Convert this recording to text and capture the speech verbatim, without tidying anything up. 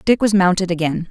Dick was mounted again.